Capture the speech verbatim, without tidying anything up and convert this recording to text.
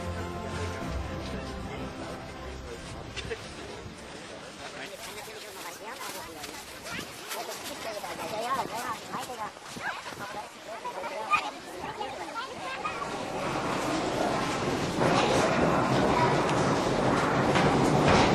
(no speech)